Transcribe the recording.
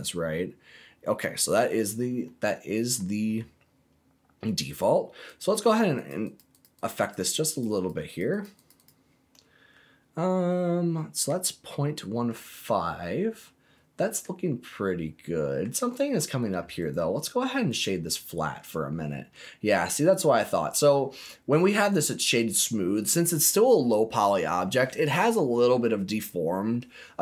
this, right? Okay, so that is the default. So let's go ahead and affect this just a little bit here. So that's 0.15. That's looking pretty good. Something is coming up here though. Let's go ahead and shade this flat for a minute. Yeah, see, that's what I thought. So when we have this, it's shaded smooth. Since it's still a low poly object, it has a little bit of deformed